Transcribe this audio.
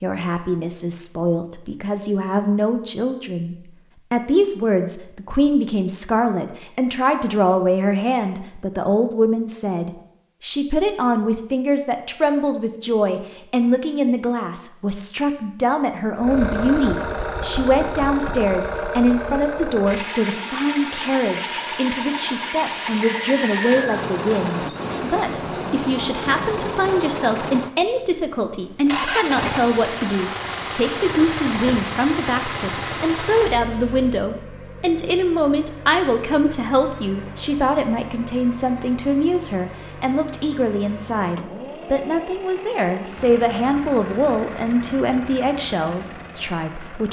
Your happiness is spoilt because you have no children." At these words, the queen became scarlet and tried to draw away her hand, but the old woman said, she put it on with fingers that trembled with joy, and looking in the glass, was struck dumb at her own beauty. She went downstairs, and in front of the door stood a fine carriage, into which she stepped and was driven away like the wind. "But if you should happen to find yourself in any difficulty and cannot tell what to do, take the goose's wing from the basket and throw it out of the window, and in a moment I will come to help you." She thought it might contain something to amuse her, and looked eagerly inside. But nothing was there, save a handful of wool and 2 empty eggshells, which